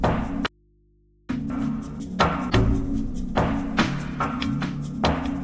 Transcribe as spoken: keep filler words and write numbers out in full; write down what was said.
(no speech)